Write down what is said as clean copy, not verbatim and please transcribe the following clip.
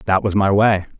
that was my way.